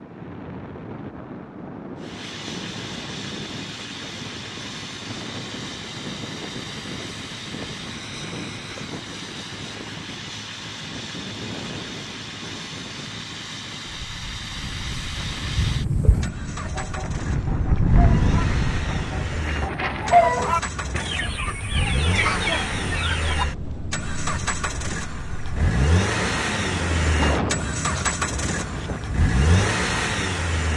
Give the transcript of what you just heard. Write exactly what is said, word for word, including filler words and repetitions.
(no speech)